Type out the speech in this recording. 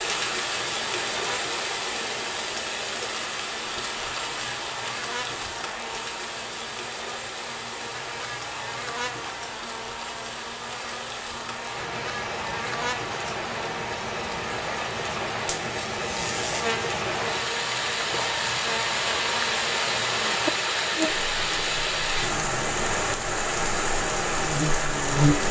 (no speech)